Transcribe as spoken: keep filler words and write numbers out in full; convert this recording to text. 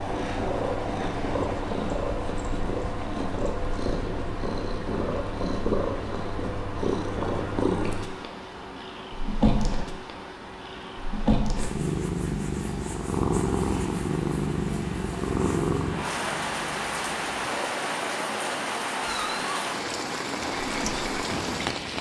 (no speech)